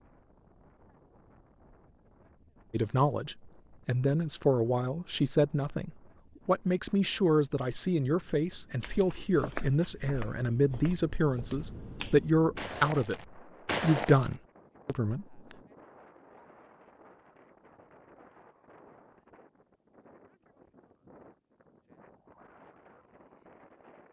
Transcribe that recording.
of knowledge, and then as for a while she said nothing. "What makes me sure is that I see in your face and feel here, in this air and amid these appearances, that you're out of it. You've done."